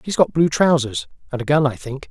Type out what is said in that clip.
He's got blue trousers and a gun, I think.